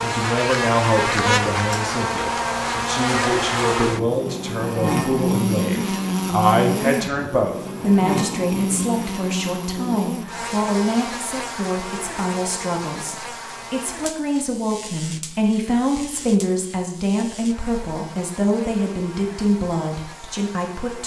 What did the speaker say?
can never now hope to win the hands of it. Achieve what you have been willing to turn both fool and knave. I had turned both. The magistrate had slept for a short time, while the lamp set forth its idle struggles. Its flickerings awoke him, and he found his fingers as damp and purple as though they had been dipped in blood. I put